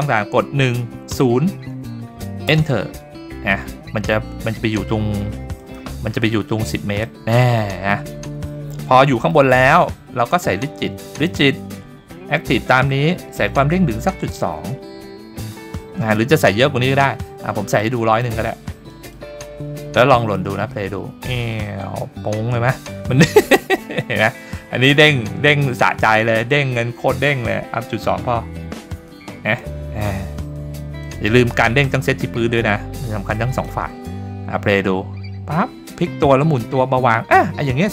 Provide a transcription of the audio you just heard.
ต่างๆกด1 0 enter นะมันจะไปอยู่ตรง10 เมตรนะพออยู่ข้างบนแล้วเราก็ใส่ rigid active ตามนี้ใส่ความเร่งดึงสัก0.2หรือจะใส่เยอะกว่านี้ก็ได้ผมใส่ให้ดู100ก็ได้แล้วลองหล่นดูนะเพลย์ดูปงเลยไหมมัน เห็นไหมอันนี้เด้งสะใจเลยเด้งเงินโคตรเด้งเลย0.2พออย่าลืมการเด้งต้องเซตที่พื้นด้วยนะสำคัญทั้ง2 ฝ่ายเพลย์ดูปั๊บพลิกตัวแล้วหมุนตัวมาวางอย่างเงี้ย